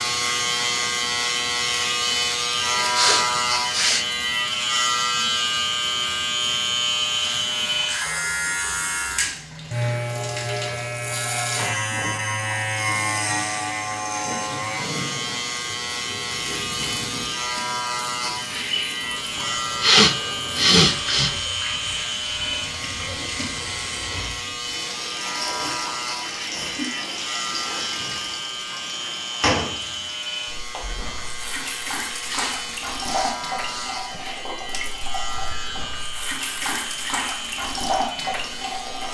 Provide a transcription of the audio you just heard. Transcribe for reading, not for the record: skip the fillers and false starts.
(no speech)